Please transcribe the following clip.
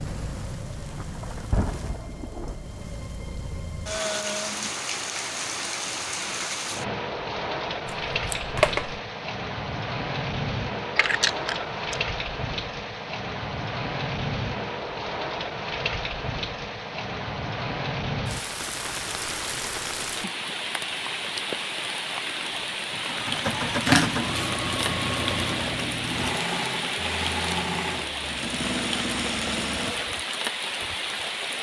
(no speech)